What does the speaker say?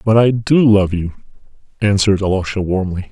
"But I do love you," answered Alosha warmly.